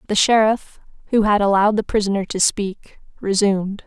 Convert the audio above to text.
The sheriff, who had allowed the prisoner to speak, resumed.